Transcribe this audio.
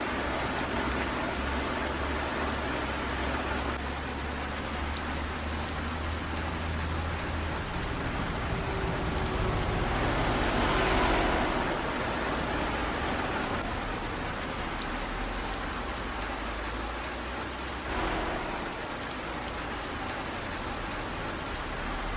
(no speech)